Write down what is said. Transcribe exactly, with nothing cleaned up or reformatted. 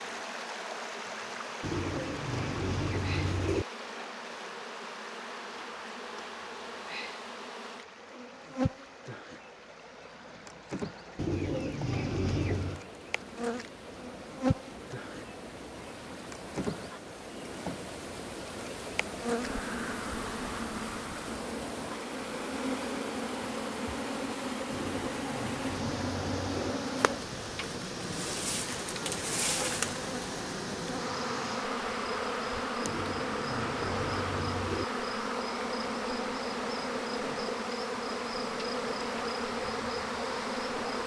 (no speech)